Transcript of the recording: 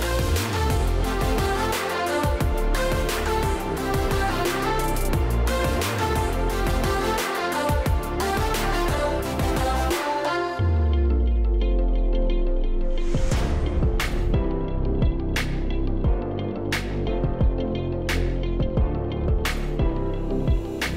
(no speech)